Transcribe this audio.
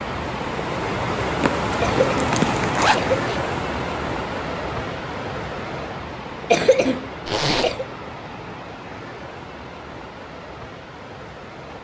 (no speech)